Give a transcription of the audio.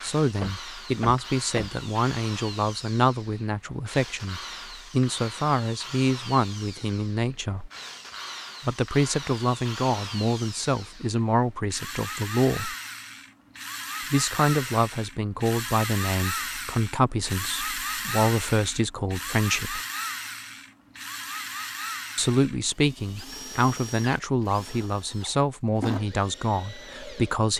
So then, it must be said that one angel loves another with natural affection, insofar as he is one with him in nature. But the precept of loving God more than self is a moral precept of the law. This kind of love has been called by the name concupiscence, while the first is called friendship. Absolutely speaking, out of the natural love he loves himself more than he does God, because